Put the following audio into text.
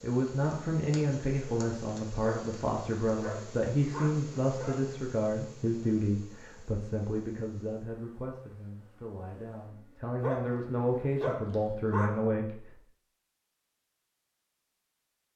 It was not from any unfaithfulness on the part of the foster brother that he seemed thus to disregard his duty, but simply because Zeb had requested him to lie down, telling him there was no occasion for both to remain awake.